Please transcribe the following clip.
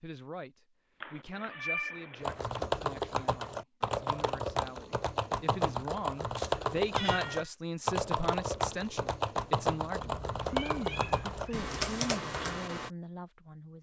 If it is right, we cannot justly object to its nationality, its universality. If it is wrong, they cannot justly insist upon its extension, its enlargement. The moment of thought changes away from the loved one who is